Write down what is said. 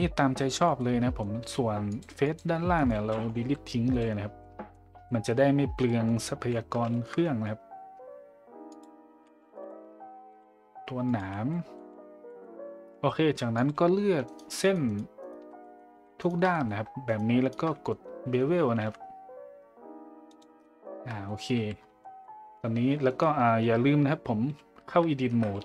นี่ตามใจชอบเลยนะผมส่วนเฟซด้านล่างเนี่ยเราdeleteทิ้งเลยนะครับมันจะได้ไม่เปลืองทรัพยากรเครื่องนะครับตัวหนามโอเคจากนั้นก็เลือกเส้นทุกด้านนะครับแบบนี้แล้วก็กดเบเวลนะครับโอเคตอนนี้แล้วก็อย่าลืมนะครับผมเข้า Edit Mode